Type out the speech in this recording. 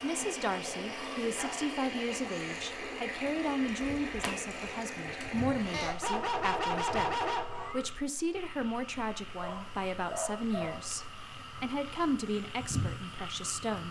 Mrs. Darcy, who was 65 years of age, had carried on the jewelry business of her husband, Mortimer Darcy, after his death, which preceded her more tragic one by about 7 years, and had come to be an expert in precious stones.